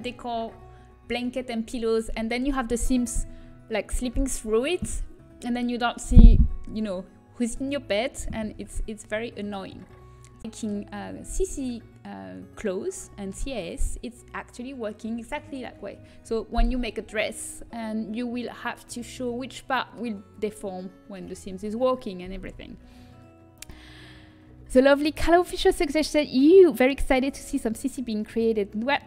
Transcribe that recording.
decor, blanket and pillows, and then you have the Sims like sleeping through it, and then you don't see, you know, who's in your bed, and it's very annoying. Making CC clothes and CAS, it's actually working exactly that way. So when you make a dress, and you will have to show which part will deform when the Sims is walking and everything. The lovely Calo Fisher suggested you very excited to see some CC being created. What